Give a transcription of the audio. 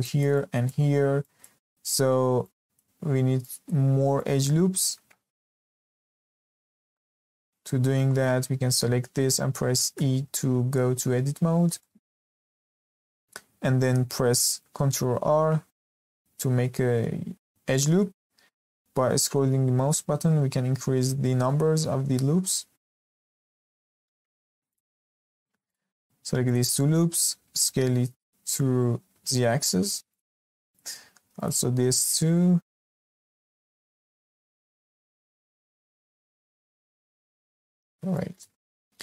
here and here. So we need more edge loops. To doing that, we can select this and press E to go to edit mode. And then press Ctrl R to make an edge loop. By scrolling the mouse button, we can increase the numbers of the loops. Select these 2 loops, scale it through the axis. Also this 2. All right.